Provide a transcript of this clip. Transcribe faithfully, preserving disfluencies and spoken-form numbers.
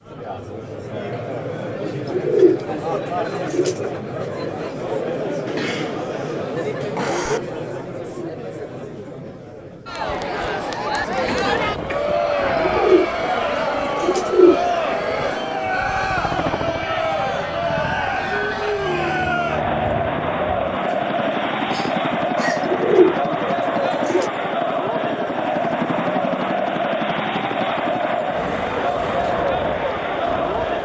(no speech)